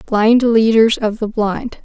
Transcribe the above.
Blind leaders of the blind.